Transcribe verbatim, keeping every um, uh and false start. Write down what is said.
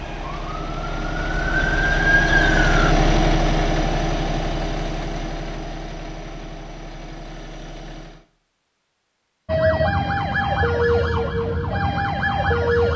(no speech)